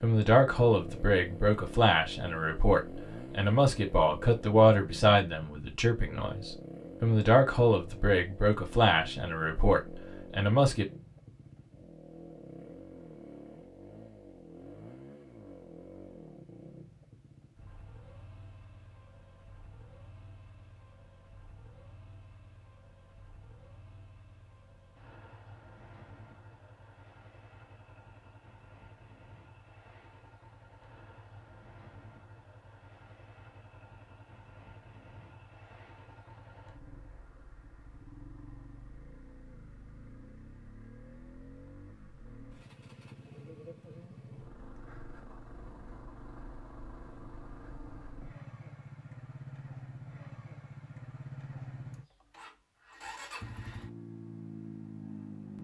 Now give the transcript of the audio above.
From the dark hull of the brig broke a flash and a report, and a musket ball cut the water beside them with a chirping noise. From the dark hull of the brig broke a flash and a report, and a musket